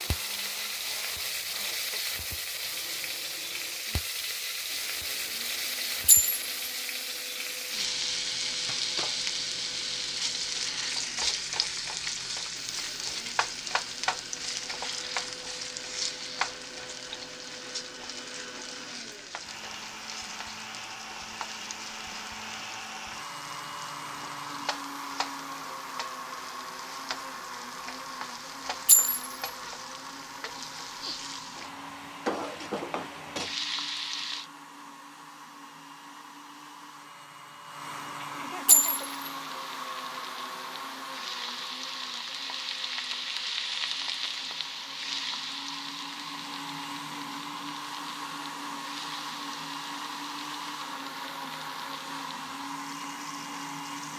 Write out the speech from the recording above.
(no speech)